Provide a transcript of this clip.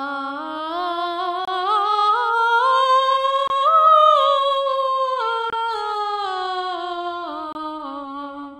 (no speech)